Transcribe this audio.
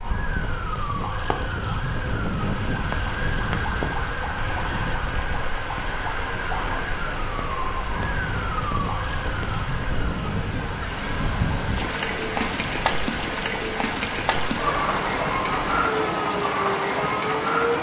(no speech)